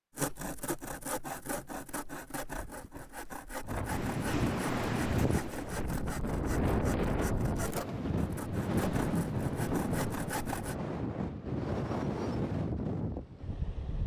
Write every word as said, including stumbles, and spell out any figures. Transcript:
(no speech)